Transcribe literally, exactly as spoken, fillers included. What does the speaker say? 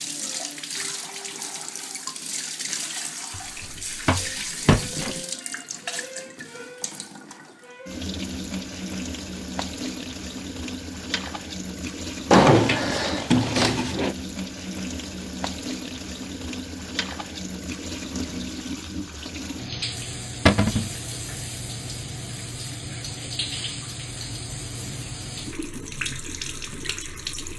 (no speech)